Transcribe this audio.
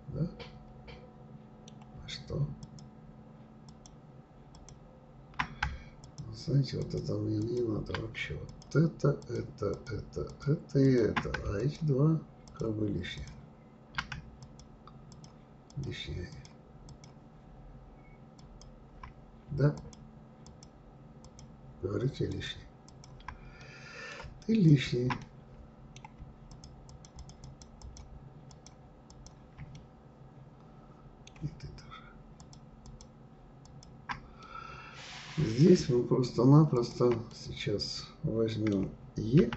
¿Vale? Esto. Знаете, вот это мне не надо вообще. Вот это и это. А эти два как бы лишние. Лишние. Да? Говорите лишний. Ты лишний. И ты тоже. Здесь мы просто-напросто сейчас возьмем Е.